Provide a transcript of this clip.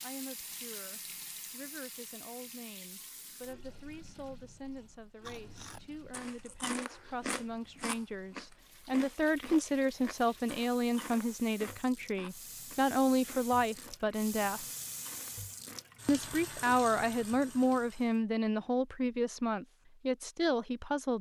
I am obscure. Riverth is an old name, but of the 3 sole descendants of the race, 2 earn the dependence crossed among strangers, and the 3rd considers himself an alien from his native country, not only for life, but in death. In this brief hour I had learnt more of him than in the whole previous month, yet still he puzzled